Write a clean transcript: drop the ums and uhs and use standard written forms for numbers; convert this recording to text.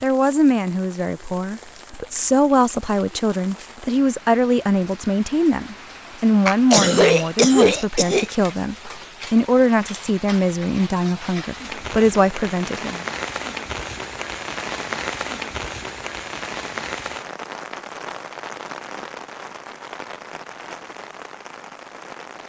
There was a man who was very poor, but so well supplied with children that he was utterly unable to maintain them, and one morning he more than once prepared to kill them, in order not to see their misery in dying of hunger, but his wife prevented him.